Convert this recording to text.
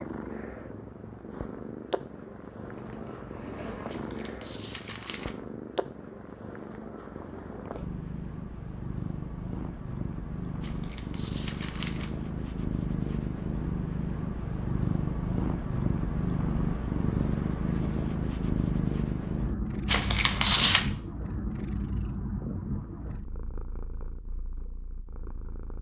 (no speech)